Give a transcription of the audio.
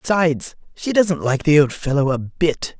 Besides, she doesn't like the old fellow a bit.